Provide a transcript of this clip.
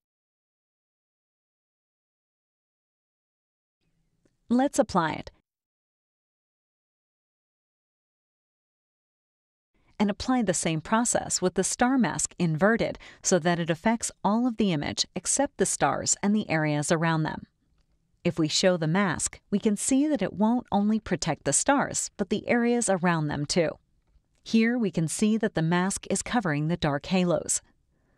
Let's apply it. And apply the same process with the star mask inverted so that it affects all of the image except the stars and the areas around them. If we show the mask, we can see that it won't only protect the stars, but the areas around them too. Here we can see that the mask is covering the dark halos.